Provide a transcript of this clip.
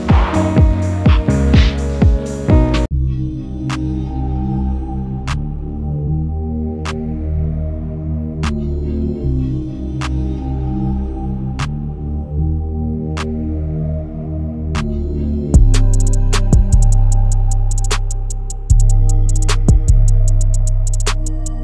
(no speech)